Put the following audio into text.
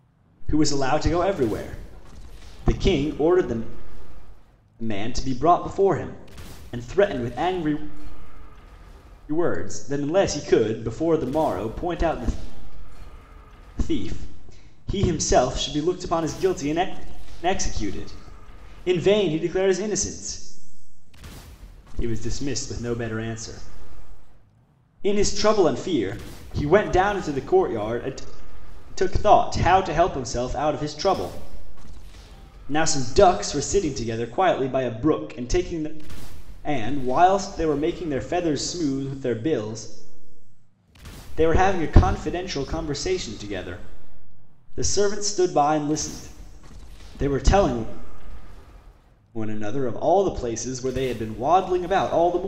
who was allowed to go everywhere. The king ordered the man to be brought before him, and threatened with angry words that unless he could, before the morrow, point out the thief, he himself should be looked upon as guilty and executed. In vain he declared his innocence. He was dismissed with no better answer. In his trouble and fear, he went down into the courtyard and took thought how to help himself out of his trouble. Now some ducks were sitting together quietly by a brook, and whilst they were making their feathers smooth with their bills, they were having a confidential conversation together. The servants stood by and listened. They were telling one another of all the places where they had been waddling about all the